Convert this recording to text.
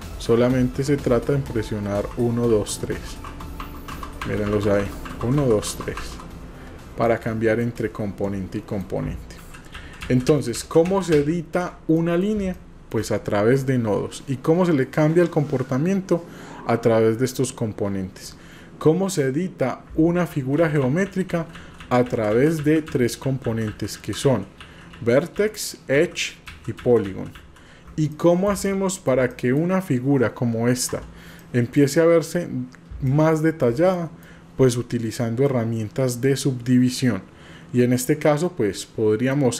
Solamente se trata de presionar 1, 2, 3. Mírenlos ahí. 1, 2, 3. Para cambiar entre componente y componente. Entonces, ¿cómo se edita una línea? Pues a través de nodos. ¿Y cómo se le cambia el comportamiento? A través de estos componentes. ¿Cómo se edita una figura geométrica? A través de 3 componentes que son Vertex, Edge y Polygon. ¿Y cómo hacemos para que una figura como esta empiece a verse más detallada? Pues utilizando herramientas de subdivisión. Y en este caso pues podríamos